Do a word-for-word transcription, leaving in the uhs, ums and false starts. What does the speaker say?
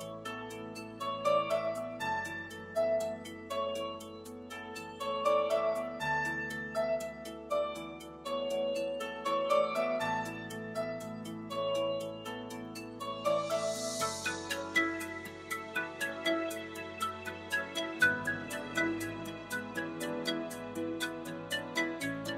(no speech)